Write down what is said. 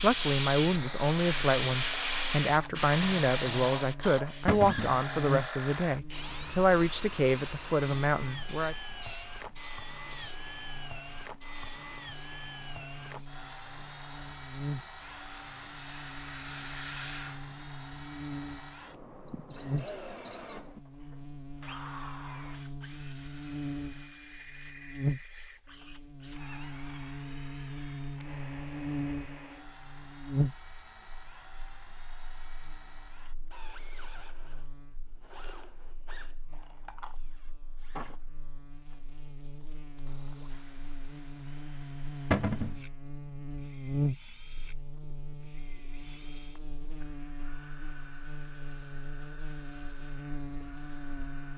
Luckily, my wound was only a slight one, and after binding it up as well as I could, I walked on for the rest of the day, till I reached a cave at the foot of a mountain, where